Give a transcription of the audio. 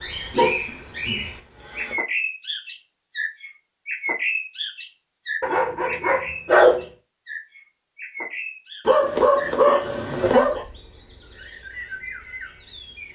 (no speech)